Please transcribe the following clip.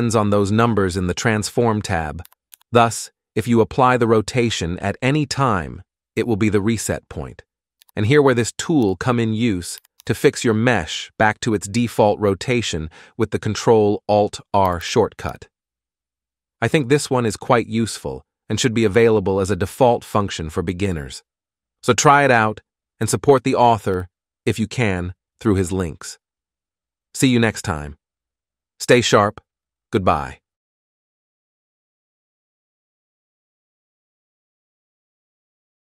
depends on those numbers in the Transform tab. Thus, if you apply the rotation at any time, it will be the reset point. And here where this tool come in use to fix your mesh back to its default rotation with the Ctrl-Alt-R shortcut. I think this one is quite useful and should be available as a default function for beginners. So try it out and support the author, if you can, through his links. See you next time. Stay sharp. Goodbye.